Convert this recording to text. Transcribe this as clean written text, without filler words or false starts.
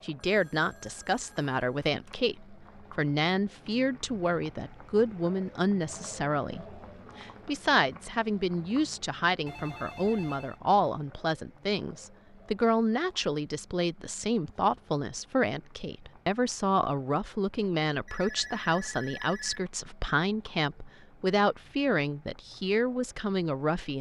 She dared not discuss the matter with Aunt Kate, for Nan feared to worry that good woman unnecessarily. Besides, having been used to hiding from her own mother all unpleasant things, the girl naturally displayed the same thoughtfulness for Aunt Kate. Never saw a rough-looking man approach the house on the outskirts of Pine Camp without fearing that here was coming a ruffian